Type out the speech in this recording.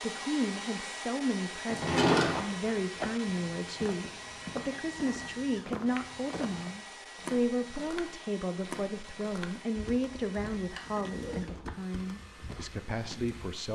The Queen had so many presents, and very kind they were too, but the Christmas tree could not hold them all, so they were put on a table before the throne and wreathed around with holly and with pine. His capacity for